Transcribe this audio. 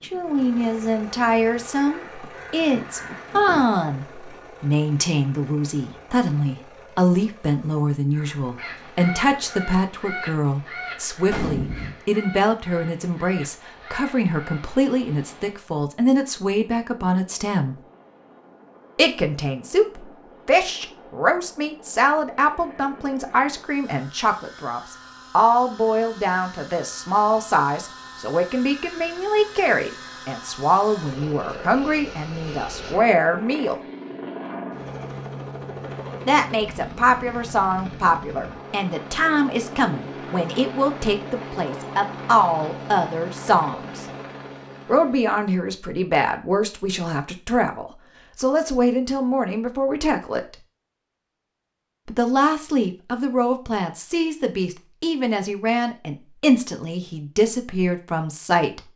Chewing isn't tiresome. It's fun, maintained the Woozy. Suddenly, a leaf bent lower than usual and touched the Patchwork Girl. Swiftly, it enveloped her in its embrace, covering her completely in its thick folds, and then it swayed back upon its stem. It contained soup, fish, roast meat, salad, apple dumplings, ice cream, and chocolate drops, all boiled down to this small size so it can be conveniently carried and swallowed when you are hungry and need a square meal. That makes a popular song popular, and the time is coming when it will take the place of all other songs. Road beyond here is pretty bad. Worst, we shall have to travel. So let's wait until morning before we tackle it. But the last leaf of the row of plants seized the beast even as he ran, and instantly he disappeared from sight.